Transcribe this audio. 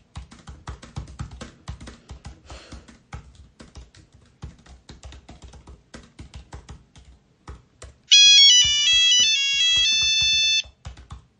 (no speech)